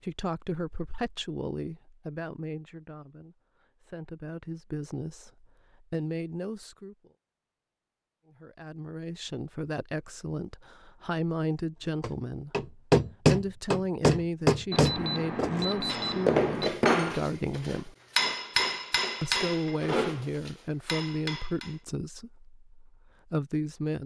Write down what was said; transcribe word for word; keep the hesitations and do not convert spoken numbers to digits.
She talked to her perpetually about Major Dobbin, sent about his business, and made no scruple in her admiration for that excellent, high-minded gentleman, and of telling Emmy that she had behaved most cruelly regarding him. Let's go away from here and from the impertinences of these men.